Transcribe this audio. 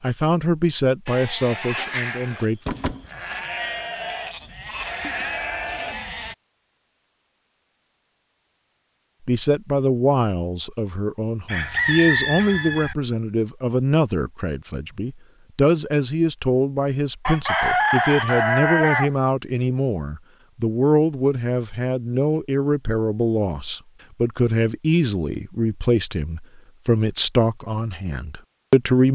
I found her beset by a selfish and ungrateful. Beset by the wiles of her own heart. He is only the representative of another, cried Fledgeby. Does as he is told by his principal. If it had never let him out any more, the world would have had no irreparable loss, but could have easily replaced him from its stalk on hand. To